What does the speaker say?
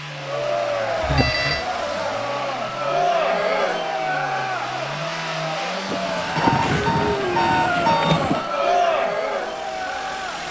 (no speech)